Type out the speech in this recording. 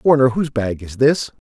Warner, whose bag is this?